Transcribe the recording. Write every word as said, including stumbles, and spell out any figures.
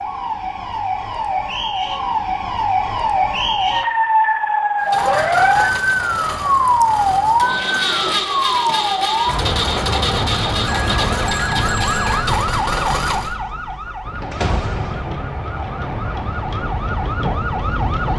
(no speech)